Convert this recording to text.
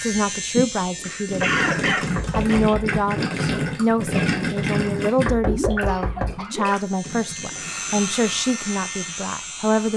'Tis not the true brides if you did it. Have you no other daughters? No, sir, there is only a little dirty Cinderella, the child of my first wife. I am sure she cannot be the bride. However,